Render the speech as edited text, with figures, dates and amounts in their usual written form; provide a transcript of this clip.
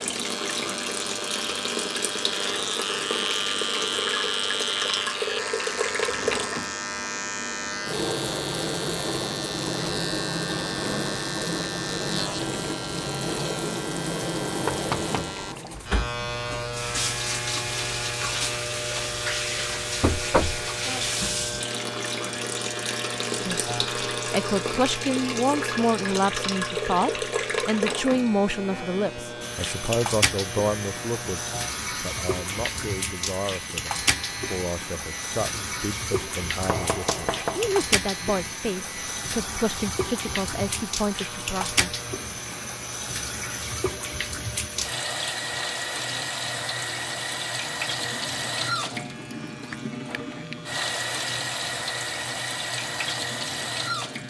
echoed Pushkin, once more relapsing into thought, and the chewing motion of the lips. I suppose I shall dine with liquids, but I am not very desirous of it, for I shall have such big fish and hardy with me. You look at that boy's face, said Pushkin to Chichikov as he pointed to Praska.